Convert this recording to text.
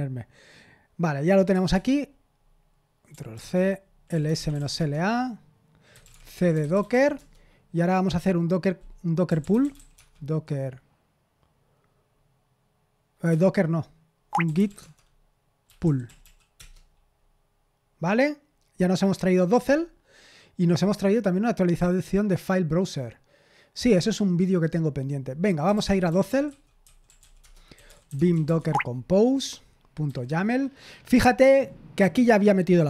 Vale, ya lo tenemos aquí. Control C, ls-la, cd docker. Y ahora vamos a hacer un docker pull. Un git pull. ¿Vale? Ya nos hemos traído Docel y nos hemos traído también una actualización de File Browser. Sí, eso es un vídeo que tengo pendiente. Venga, vamos a ir a Docel. Vim docker compose.yaml. Fíjate que aquí ya había metido la